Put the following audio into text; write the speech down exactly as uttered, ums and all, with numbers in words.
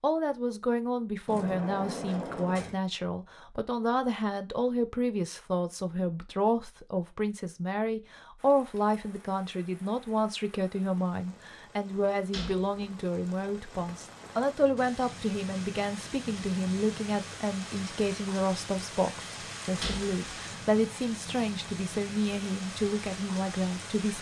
All that was going on before her now seemed quite natural, but on the other hand, all her previous thoughts of her betrothed, of Princess Mary, or of life in the country did not once recur to her mind, and were as if belonging to a remote past. Anatoly went up to him and began speaking to him, looking at and indicating the Rostov's box, resting Luke, that it seemed strange to be so near him, to look at him like that, to be